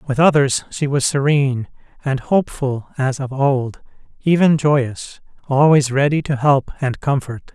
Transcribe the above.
With others she was serene and hopeful as of old, even joyous, always ready to help and comfort.